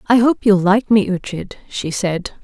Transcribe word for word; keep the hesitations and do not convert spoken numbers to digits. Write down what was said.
"I hope you'll like me, Uchtred," she said.